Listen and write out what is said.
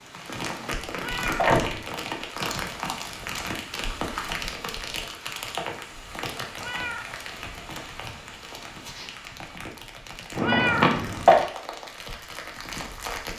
(no speech)